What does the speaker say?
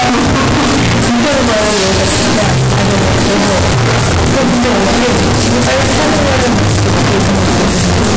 (no speech)